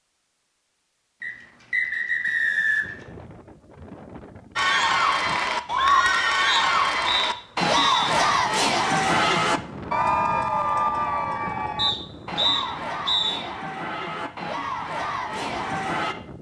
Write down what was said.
(no speech)